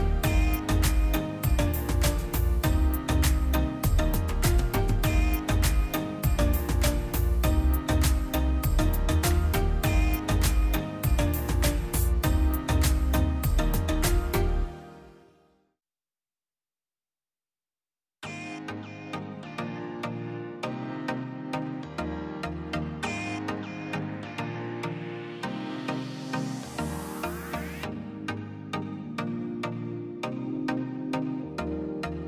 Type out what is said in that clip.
(no speech)